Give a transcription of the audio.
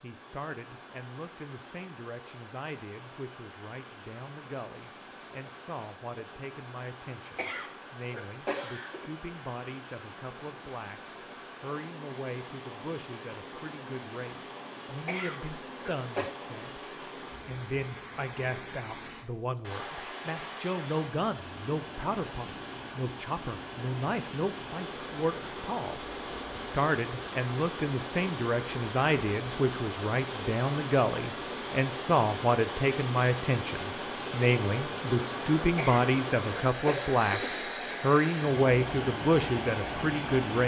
He started and looked in the same direction as I did, which was right down the gully, and saw what had taken my attention, namely, the stooping bodies of a couple of blacks hurrying away through the bushes at a pretty good rate. "Only a bit stunned," it said, and then I gasped out the one word. "Mass Joe no gun, no powder puff, no chopper, no knife, no fight works 'tall." Started and looked in the same direction as I did, which was right down the gully, and saw what had taken my attention, namely, the stooping bodies of a couple of blacks hurrying away through the bushes at a pretty good rate.